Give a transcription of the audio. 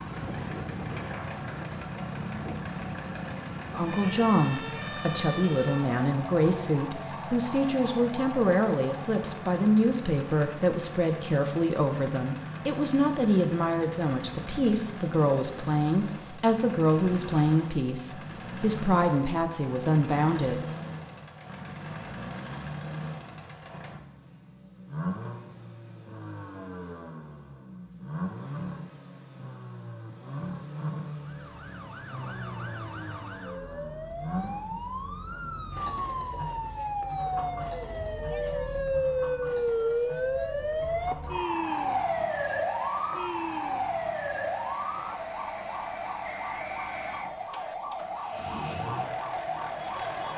Uncle John, a chubby little man in a gray suit, whose features were temporarily eclipsed by the newspaper that was spread carefully over them. It was not that he admired so much the piece the girl was playing as the girl who was playing the piece. His pride in Patsy was unbounded.